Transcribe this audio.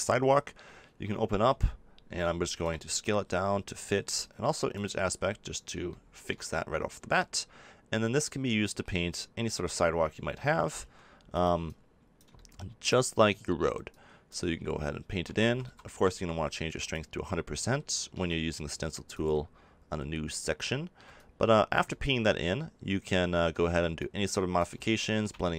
sidewalk, you can open up, and I'm just going to scale it down to fit, and also image aspect just to fix that right off the bat. And then this can be used to paint any sort of sidewalk you might have, just like your road. So you can go ahead and paint it in. Of course, you're going to want to change your strength to 100% when you're using the stencil tool on a new section. But after painting that in, you can go ahead and do any sort of modifications, blending